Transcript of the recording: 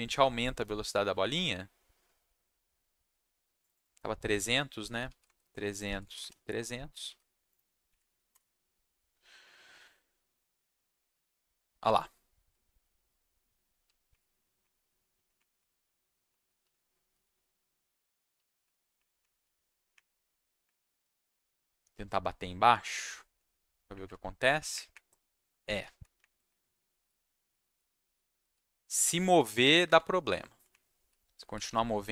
A gente aumenta a velocidade da bolinha. Estava 300, né? 300 e 300. Olha lá. Tentar bater embaixo. Para ver o que acontece. Se mover dá problema. Se continuar movendo.